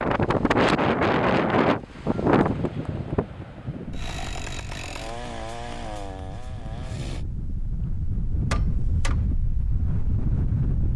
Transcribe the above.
(no speech)